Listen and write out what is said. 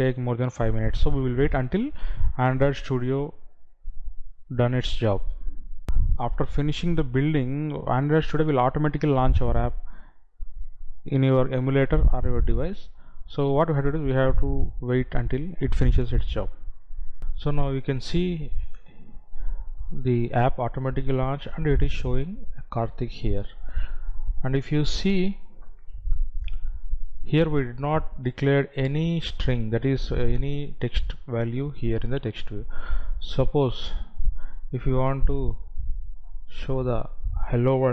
take more than 5 minutes. So we will wait until Android Studio done its job. After finishing the building, Android Studio will automatically launch our app in your emulator or your device. So what we have to do, we have to wait until it finishes its job. So now you can see the app automatically launched and it is showing Karthik here. And if you see here, we did not declare any string, that is any text value here in the text view. Suppose if you want to show the hello world